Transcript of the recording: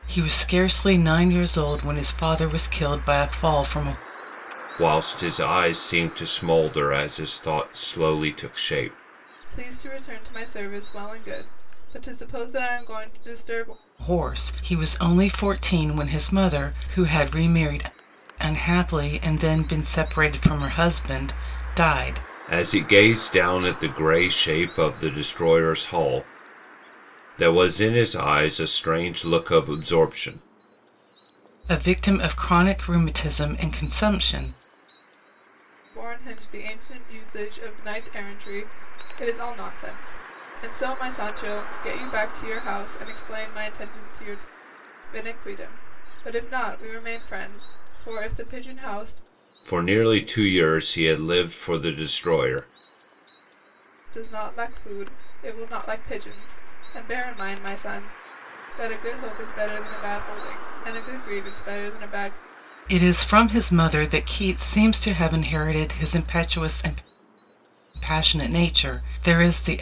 He was scarcely 9 years old when his father was killed by a fall from a... Whilst his eyes seemed to smoulder as his thoughts slowly took shape. Please to return to my service well and good, but to suppose that I am going to disturb... Horse. He was only 14 when his mother, who had remarried unhappily and then been separated from her husband, died. As he gazed down at the grey shape of the destroyer's hull, there was in his eyes a strange look of absorption. A victim of chronic rheumatism and consumption. Born hinged the ancient usage of knight-errantry. It is all nonsense. And so, my Sancho, get you back to your house and explain my intentions to your bene quidem. But if not, we remain friends, for if the pigeon house... For nearly 2 years he had lived for the destroyer. Does not lack food, it will not lack pigeons. And bear in mind, my son, that a good hope is better than a bad holding, and a good grievance better than a bad... It is from his mother that Keats seems to have inherited his impetuous and passionate nature. There is the